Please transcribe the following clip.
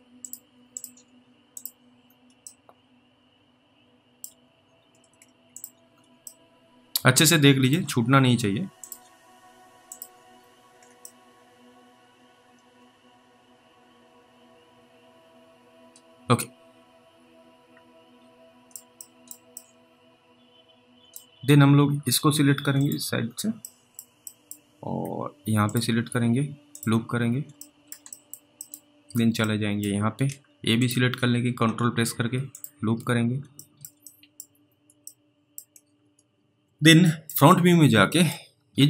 अच्छे से देख लीजिए, छूटना नहीं चाहिए। ओके, देन हम लोग इसको सिलेक्ट करेंगे इस साइड से और यहाँ पे सिलेक्ट करेंगे, लूप करेंगे, देन चले जाएंगे यहाँ पे, ये भी सिलेक्ट कर लेंगे, कंट्रोल प्रेस करके लूप करेंगे। देन फ्रंट व्यू में जाके ये